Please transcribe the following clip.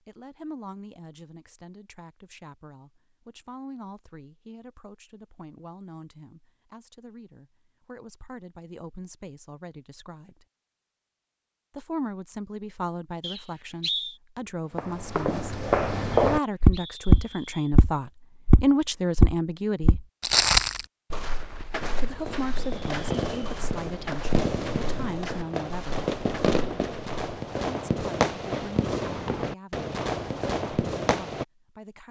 It led him along the edge of an extended tract of chapparal, which, following all three, he had approached at a point well known to him, as to the reader, where it was parted by the open space already described. The former would simply be followed by the reflection, a drove of mustangs. The latter conducts to a different train of thought, in which there is an ambiguity, for the hoof marks of these include but slight attention, at times none whatever. By the